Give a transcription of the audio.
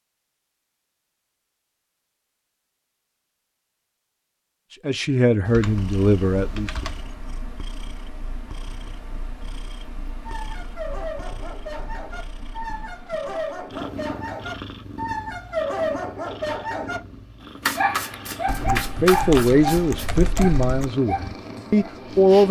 As she had heard him deliver at least. His faithful razor was 50 miles away, or over